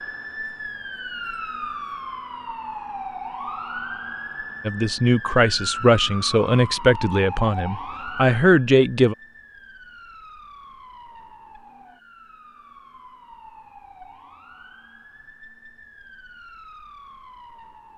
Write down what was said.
Of this new crisis rushing so unexpectedly upon him, I heard Jake give